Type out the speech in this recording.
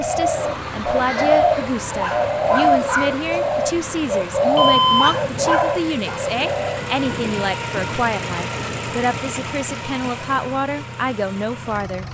Augustus and Pelagia Augusta. You and Smid here, the two Caesars, and we'll make Monk the chief of the eunuchs, eh? Anything you like for a quiet life. But up this accursed kennel of hot water, I go no farther.